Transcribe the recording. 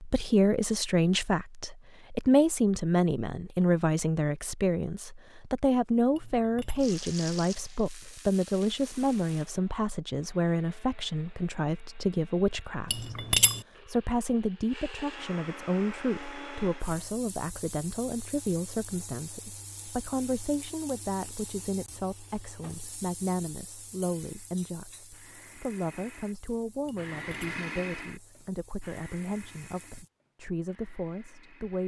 But here is a strange fact. It may seem to many men, in revising their experience, that they have no fairer page in their life's book than the delicious memory of some passages wherein affection contrived to give a witchcraft, surpassing the deep attraction of its own truth to a parcel of accidental and trivial circumstances, by conversation with that which is in itself excellent, magnanimous, lowly, and just. The lover comes to a warmer love of these nobilities, and a quicker apprehension of them. Trees of the forest, the way